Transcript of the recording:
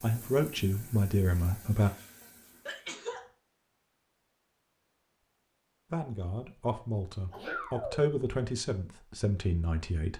I have wrote you, my dear Emma, about Vanguard off Malta, October the 27th, 1798.